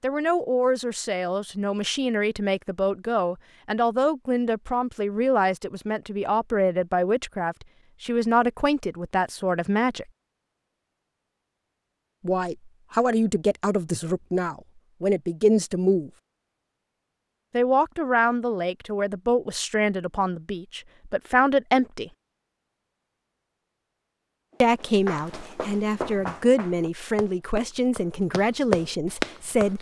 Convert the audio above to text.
There were no oars or sails, no machinery to make the boat go, and although Glinda promptly realized it was meant to be operated by witchcraft, she was not acquainted with that sort of magic. "Why, how are you to get out of this rook now, when it begins to move?" They walked around the lake to where the boat was stranded upon the beach, but found it empty. Jack came out, and after a good many friendly questions and congratulations, said,